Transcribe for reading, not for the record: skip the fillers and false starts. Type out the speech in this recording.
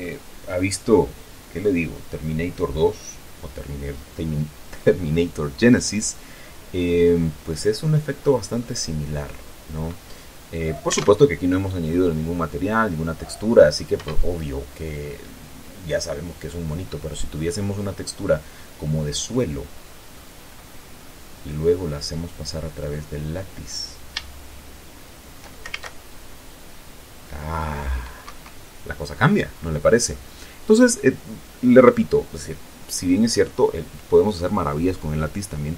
ha visto, ¿qué le digo? Terminator 2 o Terminator Genesis, pues es un efecto bastante similar, ¿no? Por supuesto que aquí no hemos añadido ningún material, ninguna textura, así que pues obvio que ya sabemos que es un monito, pero si tuviésemos una textura como de suelo y luego la hacemos pasar a través del lápiz, la cosa cambia, ¿no le parece? Entonces, le repito, pues, si bien es cierto, podemos hacer maravillas con el lápiz, también